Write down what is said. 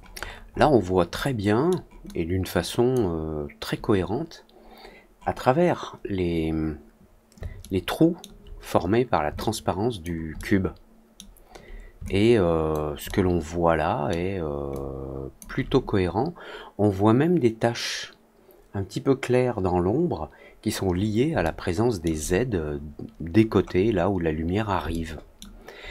Là, on voit très bien, et d'une façon très cohérente, à travers les trous formés par la transparence du cube. Et ce que l'on voit là est plutôt cohérent. On voit même des taches un petit peu claires dans l'ombre qui sont liées à la présence des Z des côtés, là où la lumière arrive.